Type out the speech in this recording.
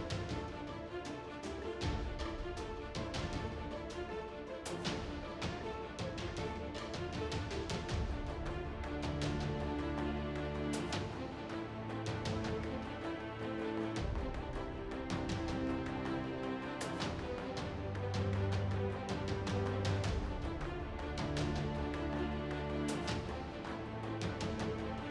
(no speech)